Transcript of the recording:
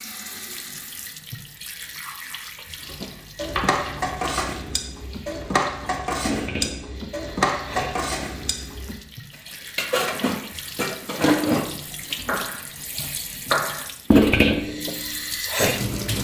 (no speech)